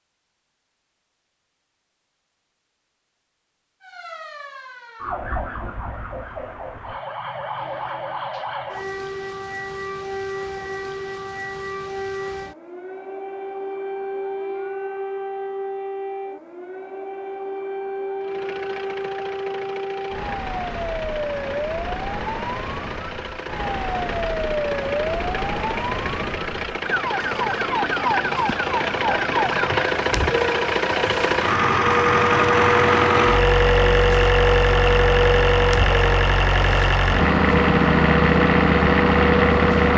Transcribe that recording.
(no speech)